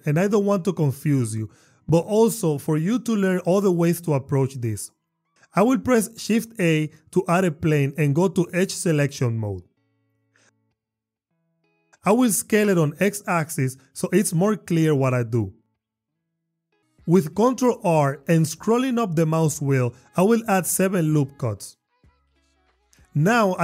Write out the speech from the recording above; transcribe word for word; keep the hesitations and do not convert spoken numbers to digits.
and I don't want to confuse you, but also for you to learn other ways to approach this. I will press Shift A to add a plane and go to Edge Selection mode. I will scale it on X-axis so it's more clear what I do. With Control R and scrolling up the mouse wheel, I will add seven loop cuts. Now